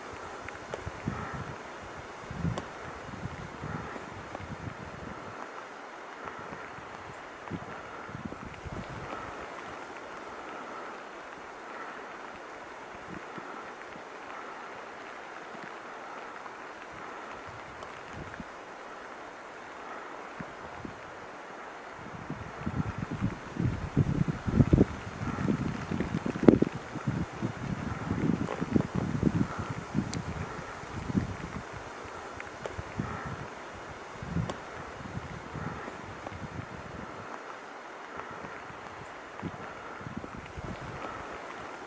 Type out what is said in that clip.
(no speech)